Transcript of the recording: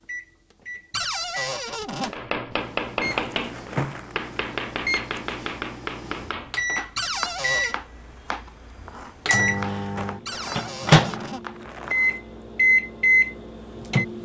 (no speech)